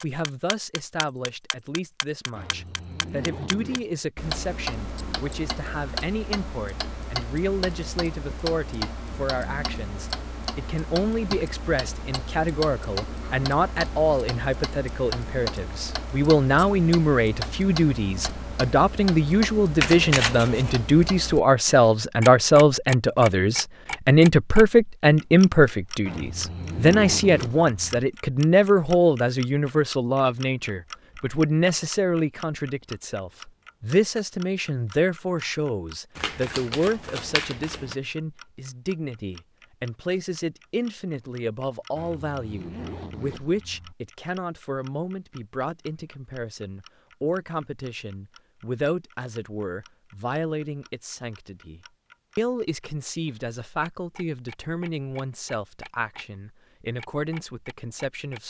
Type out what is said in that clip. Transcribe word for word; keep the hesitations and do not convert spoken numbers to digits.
We have thus established at least this much, that if duty is a conception which is to have any import and real legislative authority for our actions, it can only be expressed in categorical and not at all in hypothetical imperatives. We will now enumerate a few duties, adopting the usual division of them into duties to ourselves and ourselves and to others, and into perfect and imperfect duties. Then I see at once that it could never hold as a universal law of nature, but would necessarily contradict itself. This estimation therefore shows that the worth of such a disposition is dignity, and places it infinitely above all value, with which it cannot for a moment be brought into comparison or competition, without, as it were, violating its sanctity. Will is conceived as a faculty of determining oneself to action in accordance with the conception of